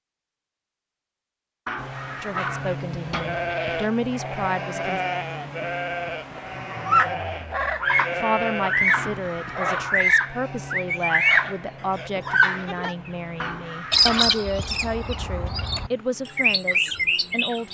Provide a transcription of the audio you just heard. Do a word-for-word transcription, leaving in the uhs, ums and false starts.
Nature had spoken to him. Dermody's pride was con- father might consider it as a trace purposely left with the object of reuniting Mary and me. Oh, my dear, to tell you the truth, it was a friend as an old